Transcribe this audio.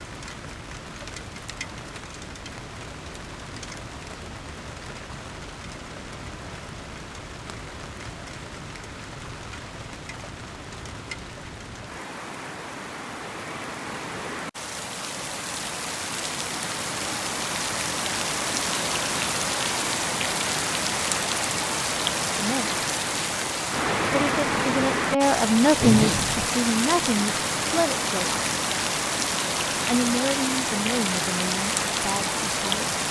Of nothingness, achieving nothingness, let it go. And the millions of a man, bad to